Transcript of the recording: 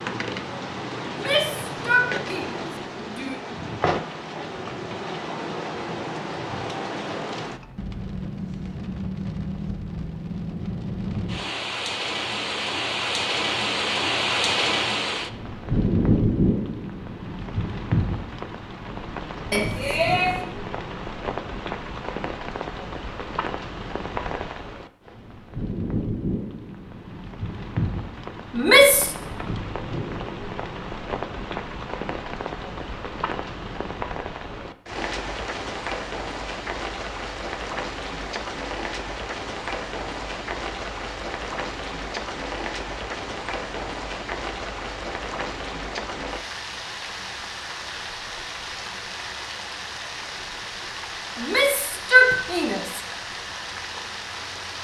Mr. Penis.